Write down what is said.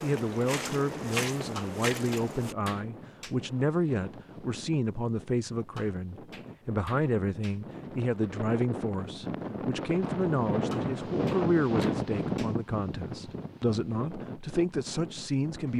He had the well-curved nose and the widely opened eye, which never yet were seen upon the face of a craven. And behind everything, he had the driving force, which came from the knowledge that his whole career was at stake upon the contest. Does it not, to think that such scenes can be